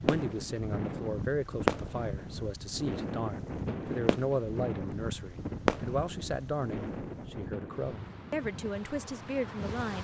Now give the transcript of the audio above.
Wendy was sitting on the floor very close to the fire so as to see to darn, for there was no other light in the nursery, and while she sat darning, she heard a crow. Endeavored to untwist his beard from the line,